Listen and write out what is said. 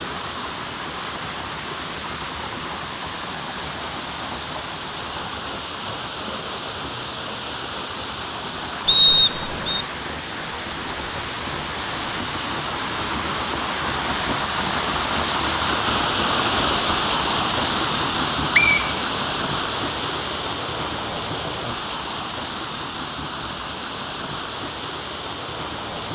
(no speech)